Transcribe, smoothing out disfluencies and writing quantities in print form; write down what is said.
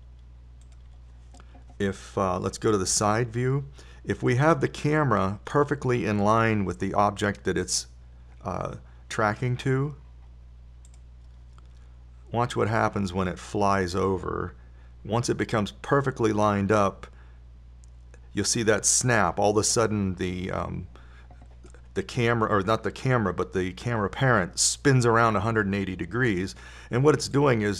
if let's go to the side view. If we have the camera perfectly in line with the object that it's tracking to, watch what happens when it flies over. Once it becomes perfectly lined up, you'll see that snap. All of a sudden the camera, or not the camera, but the camera parent spins around 180 degrees. And what it's doing is